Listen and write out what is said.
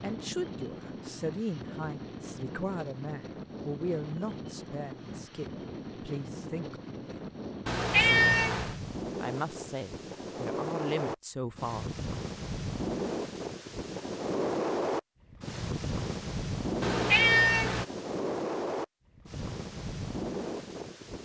And should your Serene Highness require a man who will not spare his skin, please think of me. I must say, there are limits so far.